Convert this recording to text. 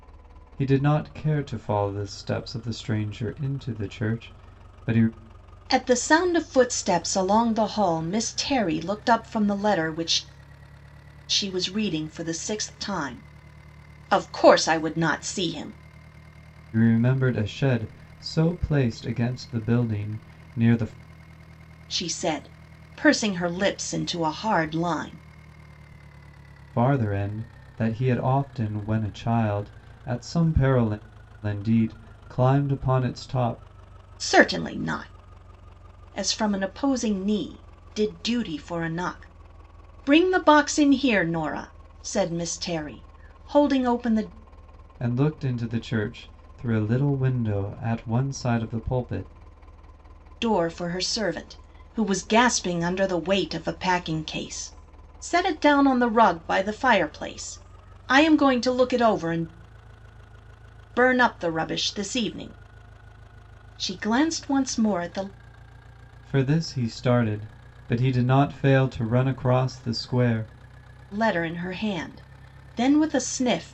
He did not care to follow the steps of the stranger into the church, but At the sound of footsteps along the hall, Miss Terry looked up from the letter which she was reading for the 6th time. Of course I would not see him. He remembered a shed so placed against the building near the she said, pursing her lips into a hard line. Farther end, that he had often, when a child, at some peril indeed, climbed upon its top. Certainly not. As from an opposing knee, did duty for a knock. Bring the box in here, Nora, said Miss Terry, holding open the and looked into the church through a little window at one side of the pulpit. Door for her servant, who was gasping under the weight of a packing case. Set it down on the rug by the fireplace. I am going to look it over and burn up the rubbish this evening. She glanced once more at the For this he started, but he did not fail to run across the square letter in her hand. Then with a sniff